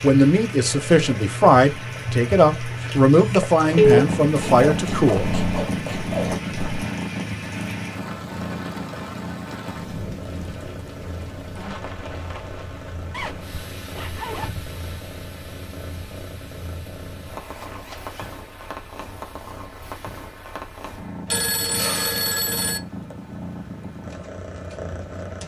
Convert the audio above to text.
When the meat is sufficiently fried, take it up, remove the frying pan from the fire to cool.